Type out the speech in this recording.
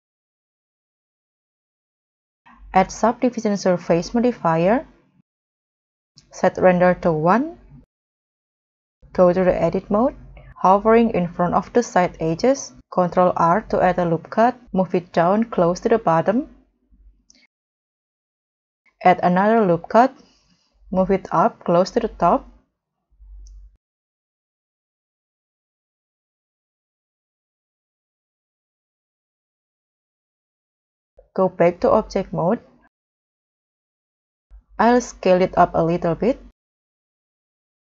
Add subdivision surface modifier. Set render to 1. Go to the edit mode. Hovering in front of the side edges, Ctrl R to add a loop cut, move it down close to the bottom. Add another loop cut, move it up close to the top. Go back to object mode. I'll scale it up a little bit.